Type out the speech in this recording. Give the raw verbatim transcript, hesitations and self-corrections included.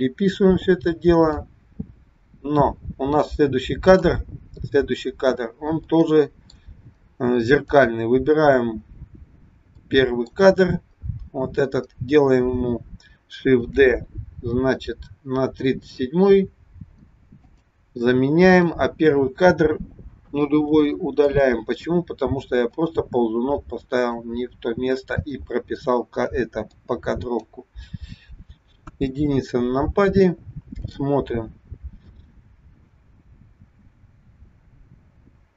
переписываем все это дело. Но у нас следующий кадр, следующий кадр, он тоже зеркальный. Выбираем первый кадр, вот этот, делаем ему Shift D, значит, на тридцать седьмой, заменяем, а первый кадр нулевой удаляем. Почему? Потому что я просто ползунок поставил не в то место и прописал это покадровку. Единица на нампаде, смотрим.